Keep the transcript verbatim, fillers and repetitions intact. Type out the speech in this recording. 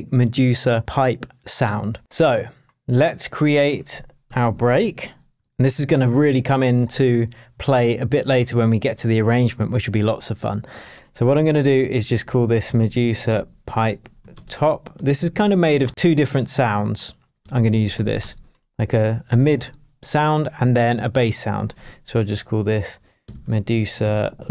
Medusa pipe sound. So let's create our break. And this is going to really come into play a bit later when we get to the arrangement, which will be lots of fun. So what I'm going to do is just call this Medusa pipe top. This is kind of made of two different sounds I'm going to use for this, like a, a mid sound and then a bass sound. So I'll just call this Medusa